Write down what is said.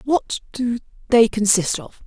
What do they consist of?